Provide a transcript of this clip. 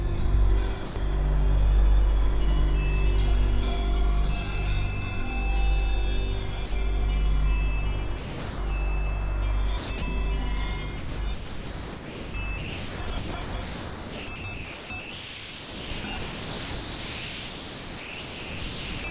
(no speech)